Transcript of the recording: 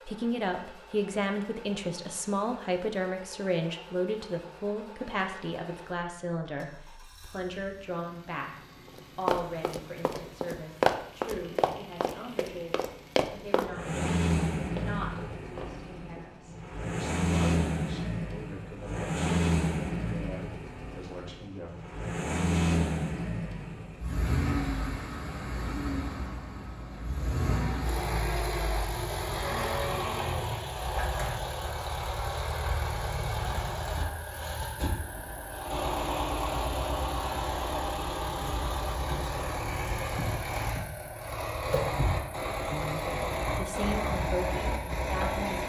Picking it up, he examined with interest a small hypodermic syringe loaded to the full capacity of its glass cylinder, plunger drawn back, all ready for instant service. True, it had an operative, but they were not